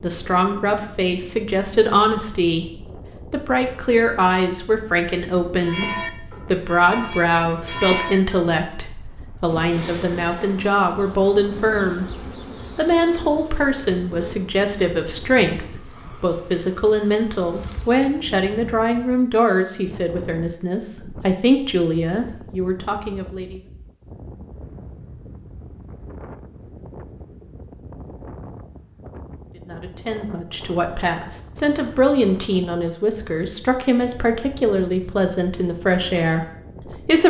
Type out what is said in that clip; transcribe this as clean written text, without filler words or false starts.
The strong, rough face suggested honesty. The bright, clear eyes were frank and open. The broad brow spelt intellect. The lines of the mouth and jaw were bold and firm. The man's whole person was suggestive of strength, both physical and mental. When, shutting the drawing-room doors, he said with earnestness, "I think, Julia, you were talking of Lady..." Did not attend much to what passed. The scent of brilliantine on his whiskers struck him as particularly pleasant in the fresh air. "Is the